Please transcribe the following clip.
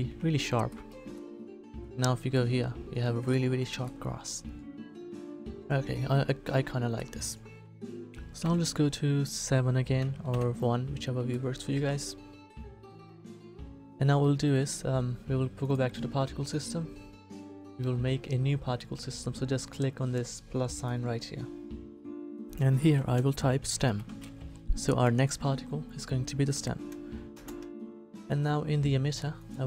really sharp. Now if you go here, you have a really sharp grass. Okay, I kind of like this. So I'll just go to 7 again, or 1, whichever view works for you guys. And now what we'll do is, we will go back to the particle system. We will make a new particle system, so just click on this plus sign right here. And here I will type stem. So our next particle is going to be the stem. And now in the emitter, I